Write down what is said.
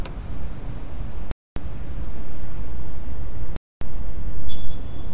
(no speech)